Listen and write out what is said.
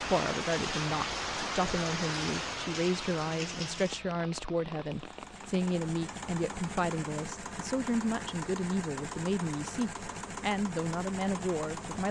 Cora regarded him not. Dropping on her knees, she raised her eyes and stretched her arms toward heaven, saying in a meek and yet confiding voice, "I sojourned much in good and evil with the maiden ye seek, and, though not a man of war, with my